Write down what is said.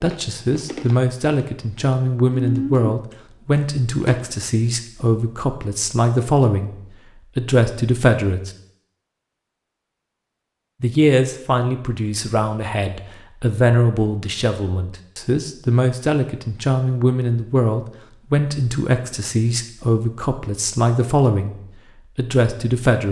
Duchesses, the most delicate and charming women in the world, went into ecstasies over couplets like the following, addressed to the Federates. The years finally produce around a head a venerable dishevelment. The most delicate and charming women in the world went into ecstasies over couplets like the following, addressed to the Federates.